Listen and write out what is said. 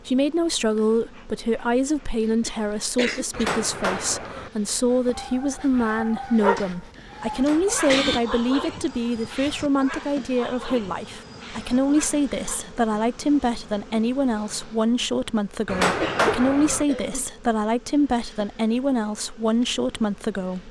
She made no struggle, but her eyes of pain and terror sought the speaker's face, and saw that he was the man Nogan. I can only say that I believe it to be the first romantic idea of her life. I can only say this, that I liked him better than anyone else 1 short month ago. I can only say this, that I liked him better than anyone else 1 short month ago.